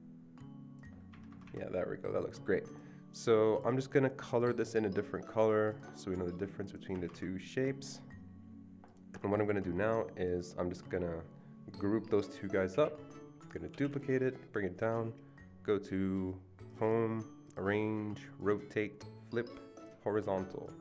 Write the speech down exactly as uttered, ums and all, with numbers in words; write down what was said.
Yeah, there we go. That looks great. So I'm just going to color this in a different color so we know the difference between the two shapes. And what I'm going to do now is I'm just going to group those two guys up. I'm going to duplicate it, bring it down, go to Home, Arrange, Rotate, Flip, Horizontal.